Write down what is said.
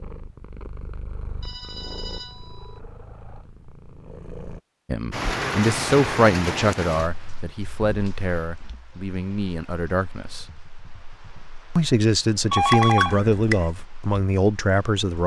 him, and this so frightened the Chakadar that he fled in terror, leaving me in utter darkness. Always existed such a feeling of brotherly love among the old trappers of the